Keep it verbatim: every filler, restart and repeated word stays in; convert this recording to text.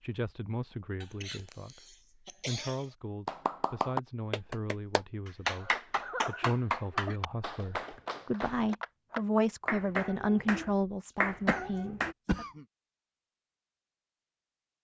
She jested most agreeably, they thought. And Charles Gould, besides knowing thoroughly what he was about, had shown himself a real hustler. Goodbye. Her voice quivered with an uncontrollable spasm of pain.